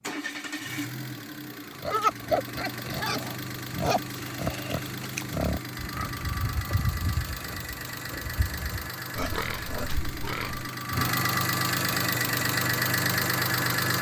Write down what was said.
(no speech)